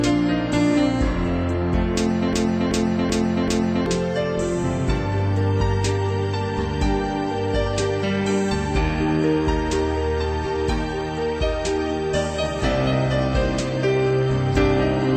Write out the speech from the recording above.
(no speech)